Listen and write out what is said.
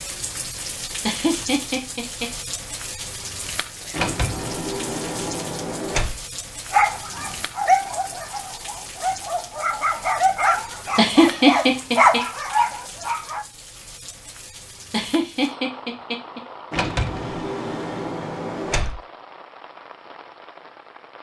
(no speech)